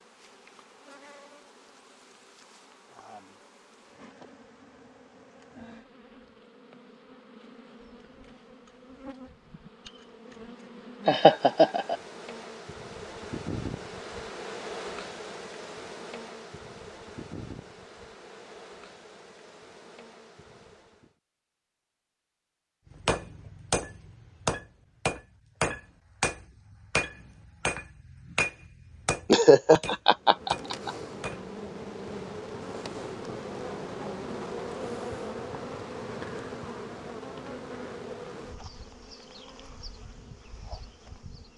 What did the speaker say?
(no speech)